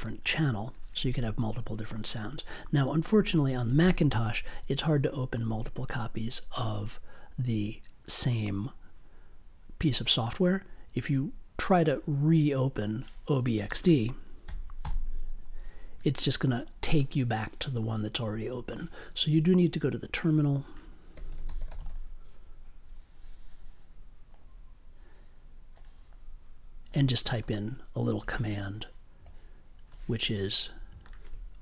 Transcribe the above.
different channel, so you can have multiple different sounds. Now, unfortunately, on Macintosh, it's hard to open multiple copies of the same piece of software. If you try to reopen OBXD, it's just going to take you back to the one that's already open. So you do need to go to the terminal. And just type in a little command, which is